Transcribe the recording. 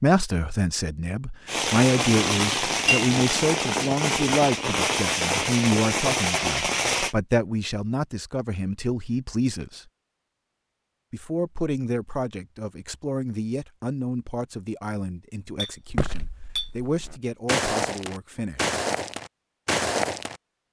"Master," then said Neb, "my idea is that we may search as long as we like for this gentleman whom you are talking about, but that we shall not discover him till he pleases." Before putting their project of exploring the yet unknown parts of the island into execution, they wished to get all possible work finished.